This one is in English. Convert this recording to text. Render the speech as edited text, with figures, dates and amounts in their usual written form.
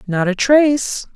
Not a trace.